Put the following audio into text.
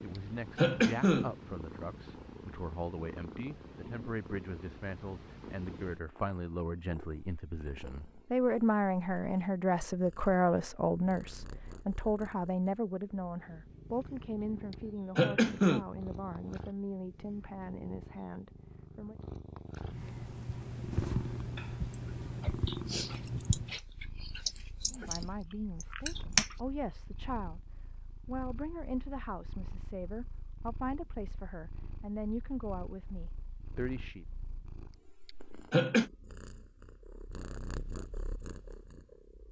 It was next jacked up from the trucks, which were hauled away empty, the temporary bridge was dismantled, and the girder finally lowered gently into position. They were admiring her in her dress of the querulous old nurse, and told her how they never would have known her. Bolton came in from feeding the horse and cow in the barn with a mealy tin pan in his hand. By my being mistaken. Oh yes, the child. Well, bring her into the house, Mrs. Saver. I'll find a place for her, and then you can go out with me. 30 sheep.